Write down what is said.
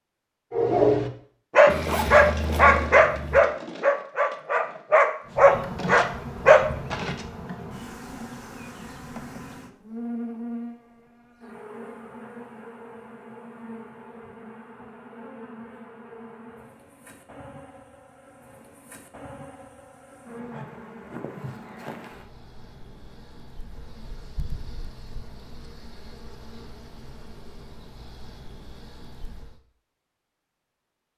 (no speech)